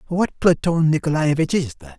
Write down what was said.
What Platon Nikolaevich is that?